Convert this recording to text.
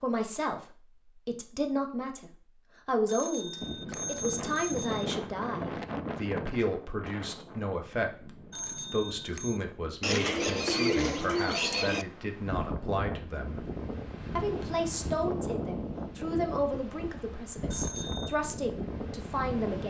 For myself, it did not matter. I was old. It was time that I should die. The appeal produced no effect. Those to whom it was made conceiving, perhaps, that it did not apply to them. Having placed stones in them, threw them over the brink of the precipice, trusting to find them again.